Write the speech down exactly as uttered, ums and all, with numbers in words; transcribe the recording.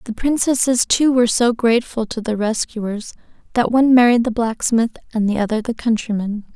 The princesses too were so grateful to the rescuers that one married the blacksmith and the other the countryman.